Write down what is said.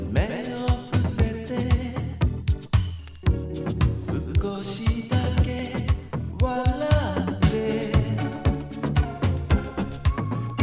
(no speech)